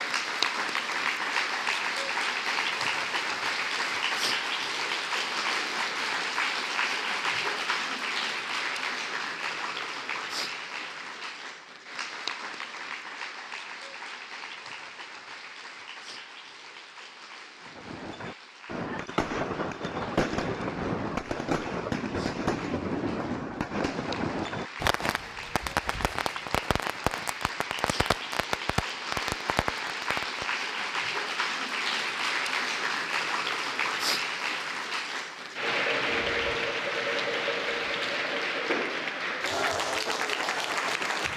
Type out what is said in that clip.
(no speech)